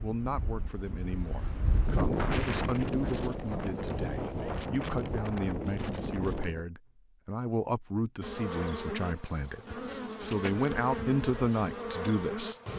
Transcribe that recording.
will not work for them anymore. Come, let us undo the work we did today. You cut down the embankments you repaired, and I will uproot the seedlings which I planted. So they went out into the night to do this.